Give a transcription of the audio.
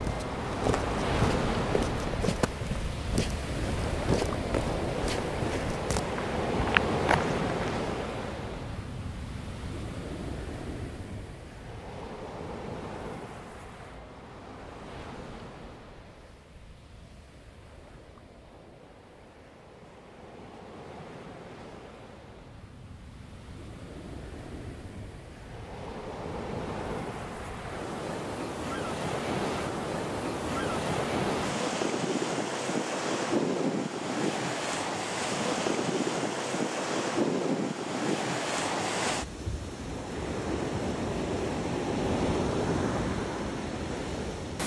(no speech)